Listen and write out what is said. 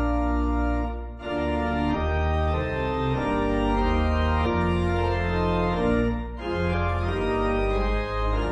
(no speech)